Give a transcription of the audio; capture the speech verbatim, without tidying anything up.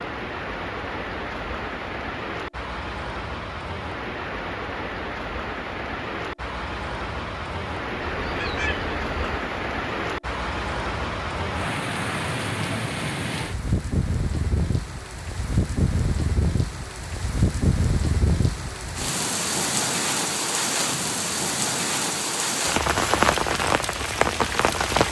(no speech)